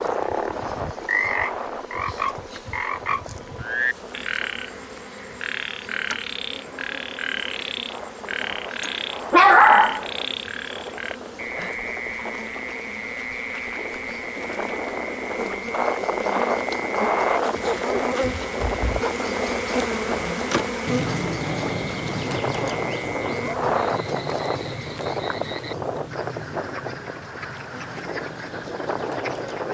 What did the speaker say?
(no speech)